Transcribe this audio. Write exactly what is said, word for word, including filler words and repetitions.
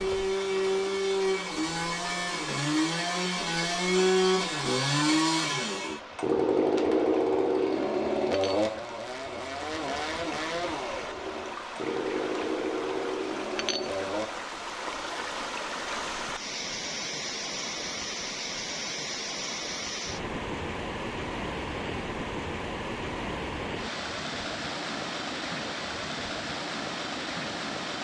(no speech)